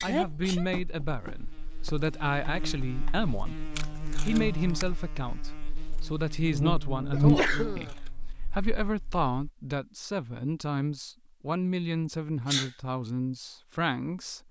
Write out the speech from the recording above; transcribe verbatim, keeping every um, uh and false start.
I have been made a baron, so that I actually am one. He made himself a count, so that he is not one at all. Have you ever thought that seven times one million seven hundred thousand francs